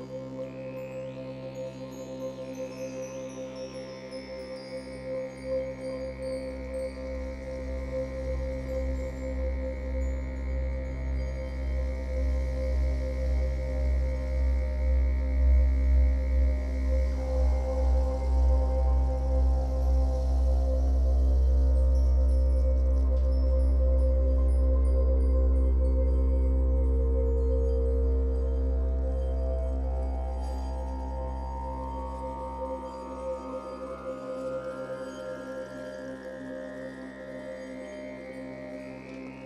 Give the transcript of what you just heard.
(no speech)